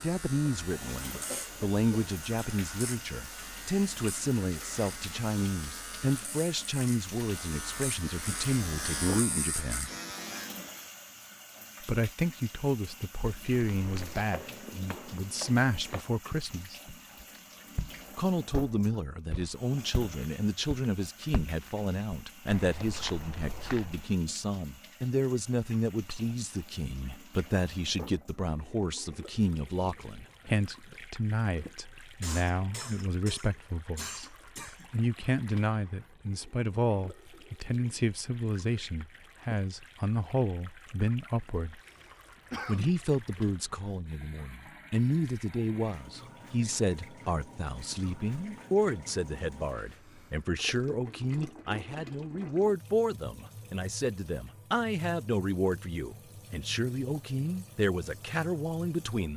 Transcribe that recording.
Japanese written language, the language of Japanese literature, tends to assimilate itself to Chinese, and fresh Chinese words and expressions are continually taking root in Japan. But I think you told us the Porphyrion was bad and would smash before Christmas. Connell told the miller that his own children and the children of his king had fallen out, and that his children had killed the king's son, and there was nothing that would please the king, but that he should get the brown horse of the king of Lochlin. Can't deny it. And now it was a respectful voice. And you can't deny that, in spite of all, the tendency of civilization has, on the whole, been upward. When he felt the birds calling in the morning, and knew that the day was, he said, "Art thou sleeping?" "Lord," said the head bard, "and for sure, O king, I had no reward for them." And I said to them, "I have no reward for you." And surely, O king, there was a caterwauling between them.